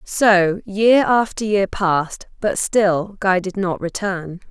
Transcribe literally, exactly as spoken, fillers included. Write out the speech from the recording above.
So, year after year passed, but still Guy did not return.